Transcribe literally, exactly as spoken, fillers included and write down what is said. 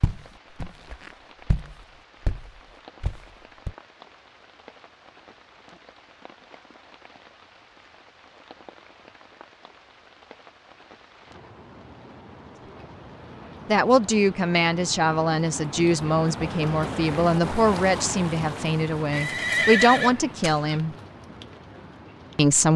That will do, commanded Chauvelin, as the Jew's moans became more feeble and the poor wretch seemed to have fainted away. We don't want to kill him. Someone